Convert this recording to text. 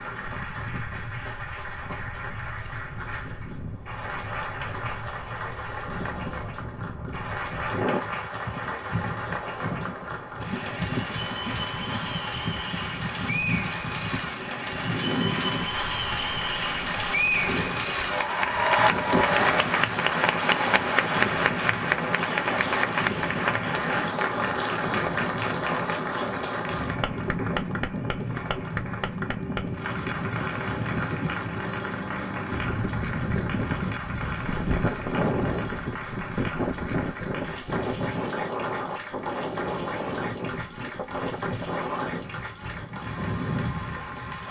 (no speech)